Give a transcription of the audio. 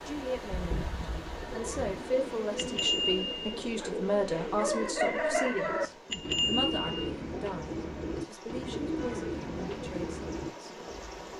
Juliet Lennon, and so, fearful lest he should be accused of the murder, asked me to stop the proceedings. The mother, I believe, died. It is believed she was poisoned by trade secrets.